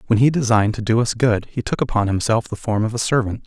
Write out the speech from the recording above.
When he designed to do us good, he took upon himself the form of a servant,